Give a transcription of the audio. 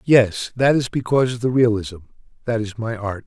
Yes, that is because of the realism. That is my art.